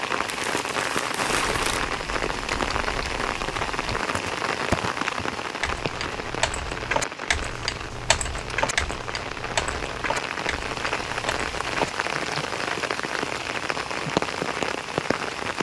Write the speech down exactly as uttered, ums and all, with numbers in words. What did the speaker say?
(no speech)